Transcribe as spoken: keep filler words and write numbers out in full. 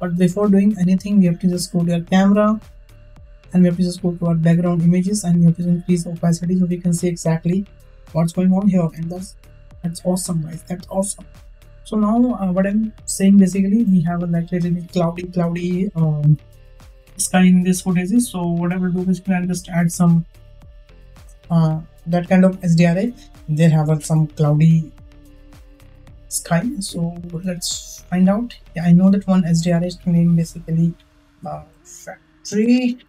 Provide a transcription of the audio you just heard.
But before doing anything, we have to just go to our camera and we have to just go to our background images and we have to increase opacity so we can see exactly what's going on here. And that's that's awesome, guys. That's awesome. So now uh, what I'm saying, basically we have a like really cloudy cloudy um, sky in this footage. So what I will do is I'll just add some uh, that kind of S D R A. They have a, some cloudy sky. So let's find out. Yeah, I know that one S D R A is named basically uh, factory